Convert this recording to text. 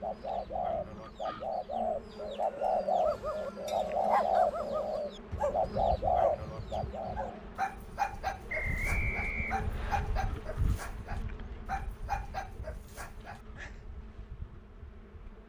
(no speech)